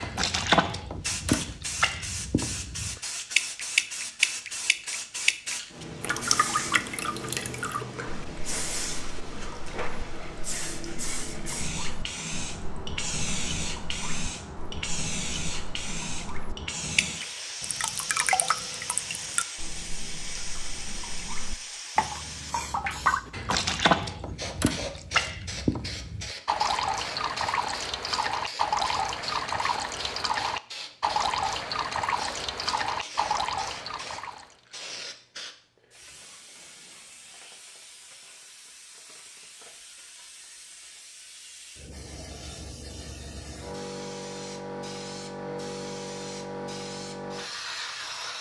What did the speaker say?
(no speech)